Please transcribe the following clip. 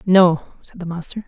No, said the master.